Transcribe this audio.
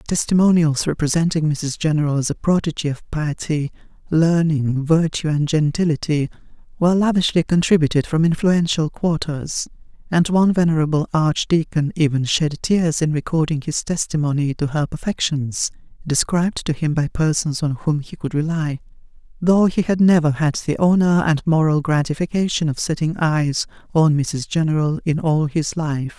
Testimonials representing Mrs. General as a prodigy of piety, learning, virtue and gentility were lavishly contributed from influential quarters, and one venerable archdeacon even shed tears in recording his testimony to her perfections, described to him by persons on whom he could rely. Though he had never had the honour and moral gratification of setting eyes on Mrs. General in all his life,